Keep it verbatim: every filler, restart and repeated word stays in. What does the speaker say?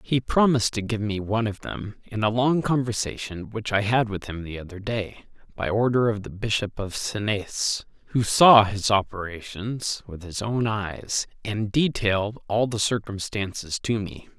He promised to give me one of them in a long conversation which I had with him the other day, by order of the Bishop of Senés, who saw his operations with his own eyes, and detailed all the circumstances to me.